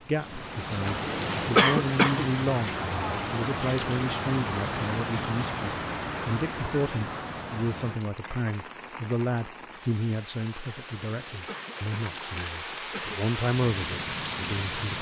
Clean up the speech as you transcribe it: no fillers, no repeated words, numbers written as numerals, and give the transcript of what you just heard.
gap, he sighed. It was more than usually long. The little place made him strangely like to all these mysteries, and Dick bethought him, with something like a pang, of the lad whom he had so imperfectly directed. "I know not," said he. "But one time over, Dick, we go into